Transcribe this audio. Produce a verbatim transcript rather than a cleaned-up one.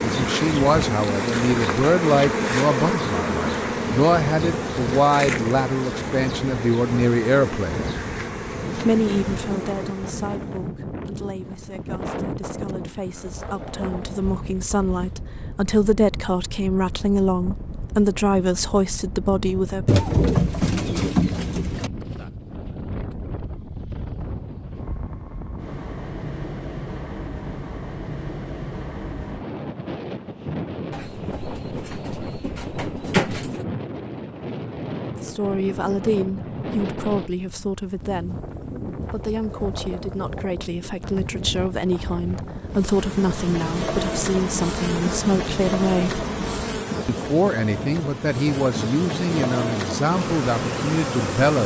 She was, however, neither bird-like nor butterfly-like, nor had it the wide lateral expansion of the ordinary aeroplane. Many even fell dead on the sidewalk and lay with their ghastly discoloured faces upturned to the mocking sunlight until the dead cart came rattling along and the drivers hoisted the body with their... The story of Aladdin, you would probably have thought of it then. But the young courtier did not greatly affect literature of any kind, and thought of nothing now but of seeing something when the smoke cleared away. For anything but that he was using an unexampled opportunity to bellow